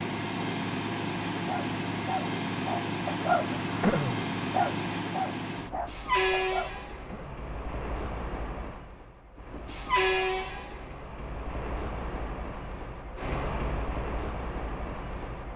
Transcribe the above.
(no speech)